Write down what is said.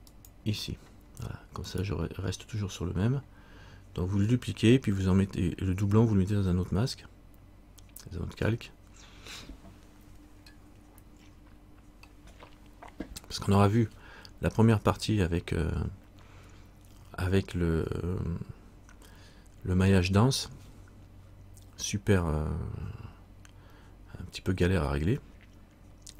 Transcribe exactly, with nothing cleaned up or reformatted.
ici. Voilà, comme ça je reste toujours sur le même. Donc vous le dupliquez, puis vous en mettez le doublant, vous le mettez dans un autre masque, dans un autre calque. Parce qu'on aura vu la première partie avec, euh, avec le, euh, le maillage dense, super, euh, un petit peu galère à régler.